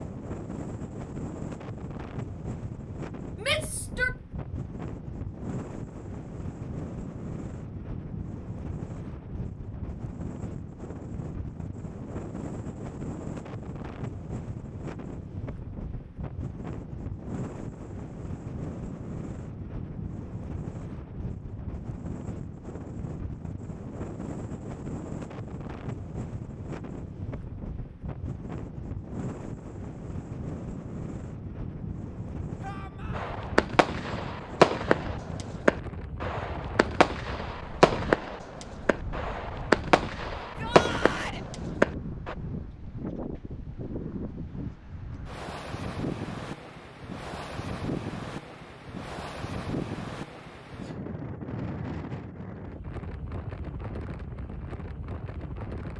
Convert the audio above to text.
Mr.